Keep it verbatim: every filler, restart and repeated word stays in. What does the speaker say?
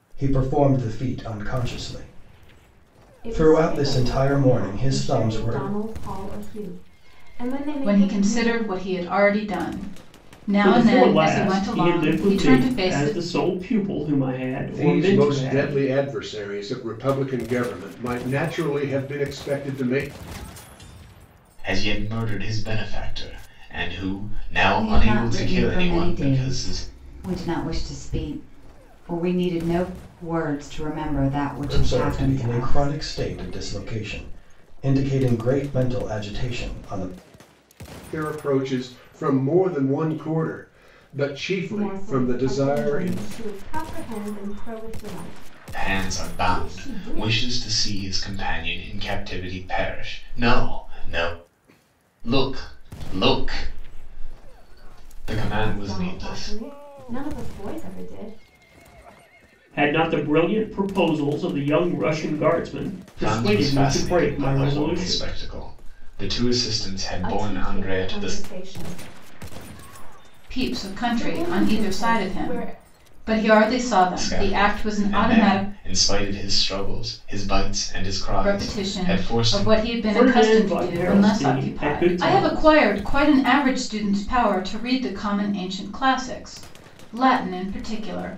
He performed the feat unconsciously. Throughout this entire morning, his thumbs were... Donald, Paul, or Hugh. And when, they when he considered what he had already done, now and then, last, as he went along, he, he turned to face as it. the sole pupil whom I had, These or most had. deadly adversaries of Republican government might naturally have been expected to make... Has yet murdered his benefactor, and who, now unable to kill anyone because... His... We did not wish to speak, for we needed no words to remember that which has happened to us. In a chronic state of dislocation, indicating great mental agitation on the... Their approaches from more than one quarter, but chiefly from the desire in... Hands are bound, wishes to see his companion in captivity perish. No, no. Look, look. The command was needless. None of us boys ever did. Had not the brilliant proposals of the young Russian guardsman persuaded me to break my resolution. Spectacle. The two assistants had borne Andrea to the... Peeps of country on either side of him, but he hardly saw them. The act was an automatic... Then, in spite of his struggles, his bites, and his cries, repetition had forced of what he had been accustomed to do when less occupied. I have acquired quite an average student's power to read the common ancient classics, Latin in particular,